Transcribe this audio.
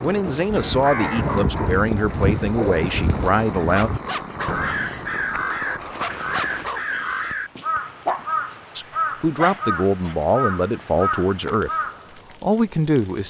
When Inzana saw the Eclipse bearing her plaything away, she cried aloud. Who dropped the golden ball and let it fall towards Earth. All we can do is